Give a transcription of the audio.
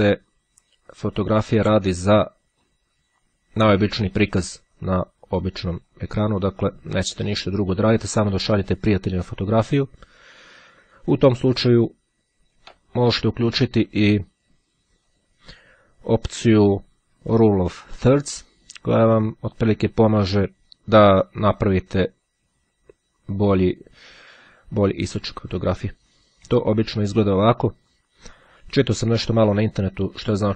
se fotografija radi za najobičniji prikaz na običnom ekranu, dakle nećete ništa drugo da radite, samo da šaljete prijateljima fotografiju. U tom slučaju možete uključiti i opciju Rule of Thirds, koja vam otprilike pomaže da napravite bolji isečak fotografije. To obično izgleda ovako. Čitao sam nešto malo na internetu što znači